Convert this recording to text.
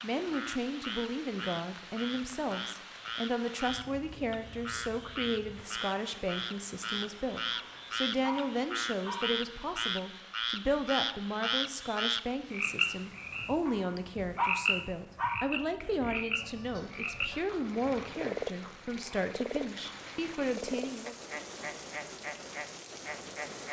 Men were trained to believe in God and in themselves, and on the trustworthy character so created the Scottish banking system was built. Sir Daniel then shows that it was possible to build up the marvelous Scottish banking system only on the character so built. I would like the audience to note its purely moral character from start to finish. For obtaining